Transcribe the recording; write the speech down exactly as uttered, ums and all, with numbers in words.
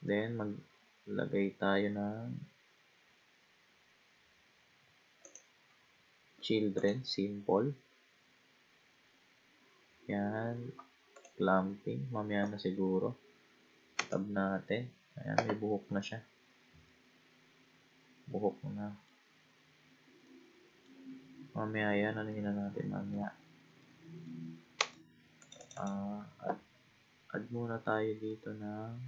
Then, maglagay tayo ng children, simple. Yan. Clamping. Mamaya na siguro. Tab natin. Ayan, may buhok na siya. Buhok na. Mamaya yan. Ano yun na natin mamaya? Uh, add, add muna tayo dito na